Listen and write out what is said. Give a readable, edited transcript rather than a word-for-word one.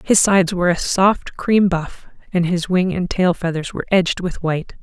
His sides were a soft cream buff, and his wing and tail feathers were edged with white.